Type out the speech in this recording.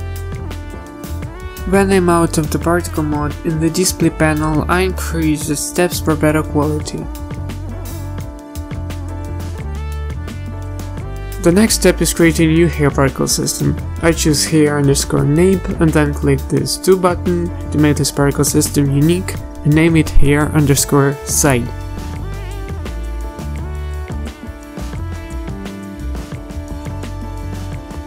When I'm out of the particle mode, in the display panel I increase the steps for better quality. The next step is creating a new hair particle system. I choose hair_nape and then click this Do button to make this particle system unique and name it hair_side.